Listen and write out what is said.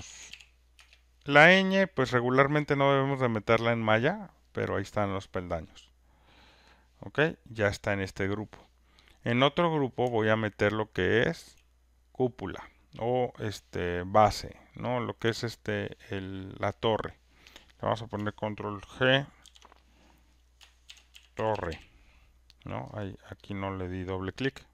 La ñ, pues regularmente no debemos de meterla en malla, pero ahí están los peldaños. Ok, ya está en este grupo. En otro grupo voy a meter lo que es cúpula o base, ¿no? Lo que es la torre. Le vamos a poner control G, torre, ¿no? Aquí no le di doble clic,